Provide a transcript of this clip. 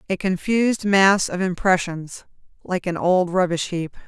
a confused mass of impressions, like an old rubbish heap.